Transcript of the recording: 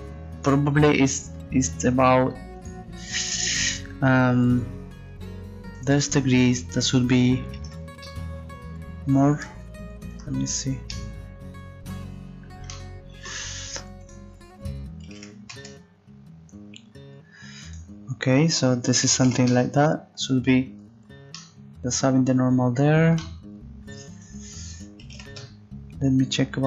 probably is about 10 degrees. That should be more. Let me see. Okay, so this is something like that. Should be just having the normal there. Let me check about